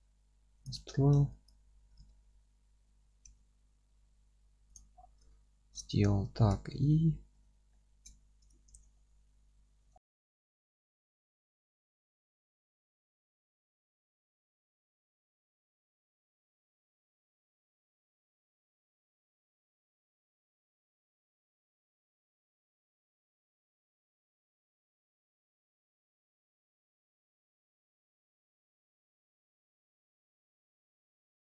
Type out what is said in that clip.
Настроил. Сделал так и